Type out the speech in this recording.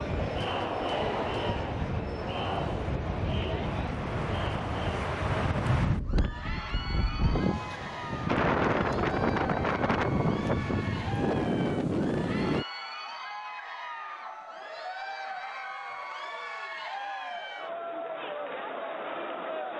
(no speech)